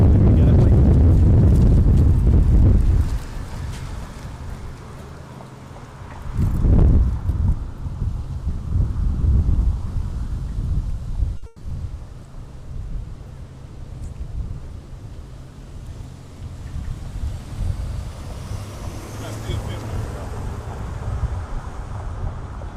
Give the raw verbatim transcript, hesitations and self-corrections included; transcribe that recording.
(no speech)